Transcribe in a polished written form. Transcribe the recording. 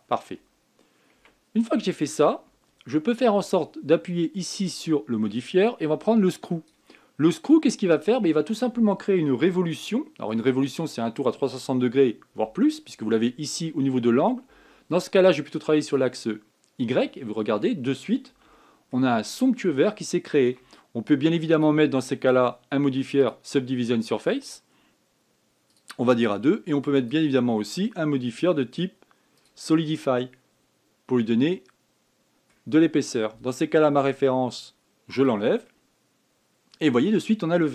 Parfait. Une fois que j'ai fait ça, je peux faire en sorte d'appuyer ici sur le modifieur et on va prendre le screw. Le screw, qu'est-ce qu'il va faire? Il va tout simplement créer une révolution. Alors une révolution, c'est un tour à 360 degrés, voire plus, puisque vous l'avez ici au niveau de l'angle. Dans ce cas-là, je vais plutôt travailler sur l'axe Y, et vous regardez, de suite, on a un somptueux verre qui s'est créé. On peut bien évidemment mettre dans ces cas-là un modifieur Subdivision Surface. On va dire à 2, et on peut mettre bien évidemment aussi un modifieur de type Solidify, pour lui donner de l'épaisseur. Dans ces cas-là, ma référence, je l'enlève. Et vous voyez, de suite, on a le verre.